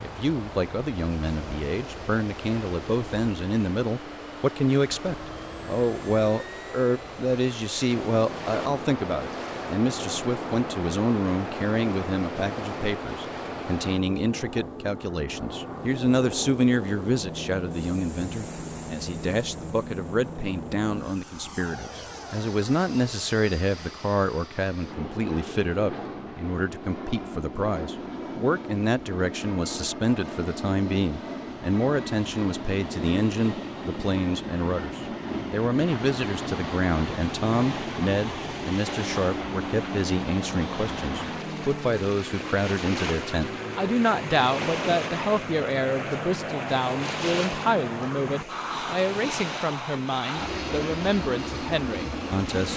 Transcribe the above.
If you, like other young men of the age, burn the candle at both ends and in the middle, what can you expect? Oh, well, that is, you see, well, I'll think about it. And Mr. Swift went to his own room, carrying with him a package of papers containing intricate calculations. "Here's another souvenir of your visit," shouted the young inventor, as he dashed the bucket of red paint down on the conspirators. As it was not necessary to have the car or cabin completely fitted up in order to compete for the prize, work in that direction was suspended for the time being, and more attention was paid to the engine, the planes, and rudders. There were many visitors to the ground, and Tom, Ned, and Mr. Sharp were kept busy answering questions put by those who crowded into their tent. "I do not doubt but that the healthier air of the Bristol Downs will entirely remove it, by erasing from her mind the remembrance of Henry." Contest